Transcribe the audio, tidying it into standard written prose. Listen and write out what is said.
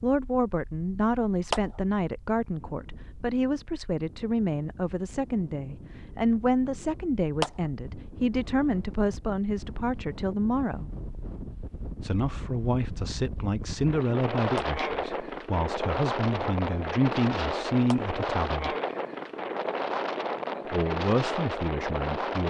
Lord Warburton not only spent the night at Gardencourt, but he was persuaded to remain over the second day, and when the second day was ended, he determined to postpone his departure till the morrow. It's enough for a wife to sit like Cinderella by the ashes, whilst her husband can go drinking and singing at a tavern. Or worse for a foolish man,